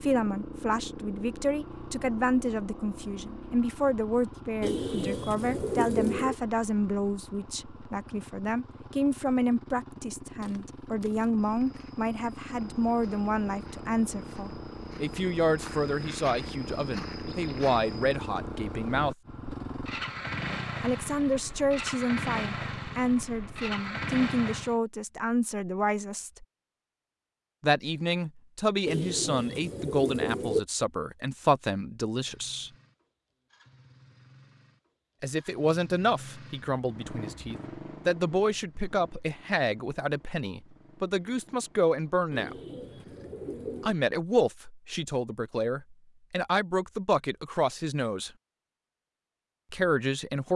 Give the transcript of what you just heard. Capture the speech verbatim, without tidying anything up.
Philemon, flushed with victory, took advantage of the confusion, and before the worthy pair could recover, dealt them half a dozen blows which, luckily for them, came from an unpracticed hand, or the young monk might have had more than one life to answer for. A few yards further he saw a huge oven, with a wide, red-hot, gaping mouth. Alexander's church is on fire, answered Philemon, thinking the shortest answer the wisest. That evening, Tubby and his son ate the golden apples at supper and thought them delicious. As if it wasn't enough, he grumbled between his teeth, that the boy should pick up a hag without a penny, but the goose must go and burn now. I met a wolf, she told the bricklayer, and I broke the bucket across his nose. Carriages and horses